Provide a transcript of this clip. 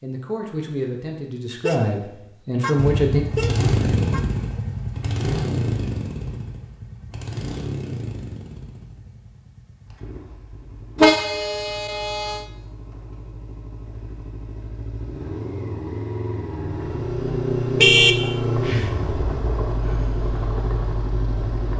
In the chords which we have attempted to describe, and from which I think